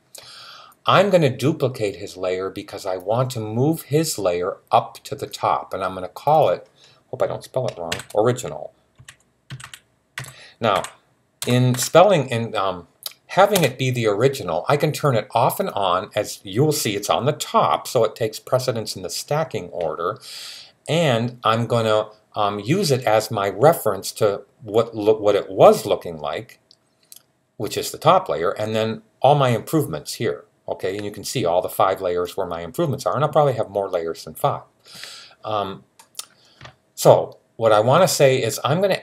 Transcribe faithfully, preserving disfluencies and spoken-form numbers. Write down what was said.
I'm going to duplicate his layer because I want to move his layer up to the top, and I'm going to call it, hope I don't spell it wrong, original. Now, in spelling, in um, having it be the original, I can turn it off and on. As you will see, it's on the top, so it takes precedence in the stacking order, and I'm going to um, use it as my reference to what, lo what it was looking like, which is the top layer, and then all my improvements here. Okay, and you can see all the five layers where my improvements are, and I'll probably have more layers than five. Um, so what I want to say is I'm going to